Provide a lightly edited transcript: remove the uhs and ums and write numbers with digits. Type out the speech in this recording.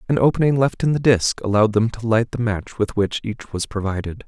An opening left in the disc allowed them to light the match with which each was provided.